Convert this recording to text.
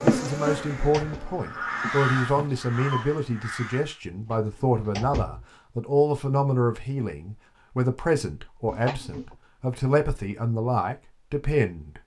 This is the most important point, for it is on this amenability to suggestion by the thought of another that all the phenomena of healing, whether present or absent, of telepathy and the like, depend.